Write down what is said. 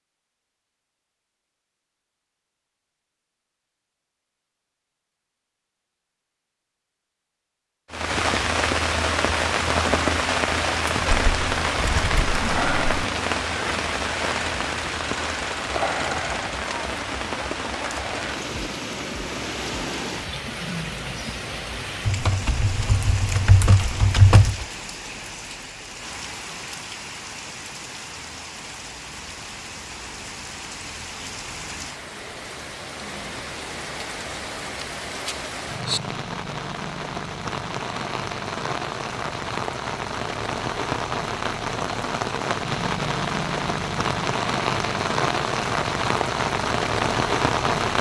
(no speech)